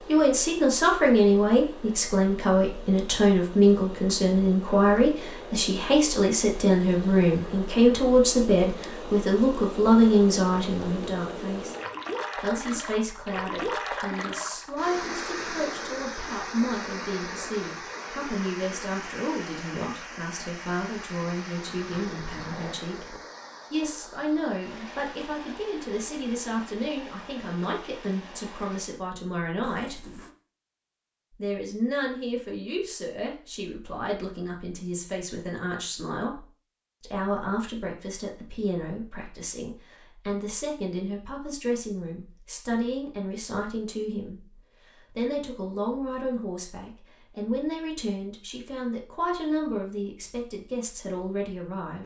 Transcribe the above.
"You ain't sick and suffering, anyway?" exclaimed Chloe, in a tone of mingled concern and inquiry, as she hastily set down her broom and came towards the bed with a look of loving anxiety on her dark face. Elsie's face clouded, and the slightest approach to a pout might have been perceived. "Papa knew best after all, did he not?" asked her father, drawing her to him and patting her cheek. "Yes, I know; but if I could get into the city this afternoon, I think I might get them to promise it by to-morrow night." "There is none here for you, sir," she replied, looking up into his face with an arch smile. Hour after breakfast at the piano, practising, and the second in her papa's dressing room, studying and reciting to him. Then they took a long ride on horseback, and when they returned she found that quite a number of the expected guests had already arrived.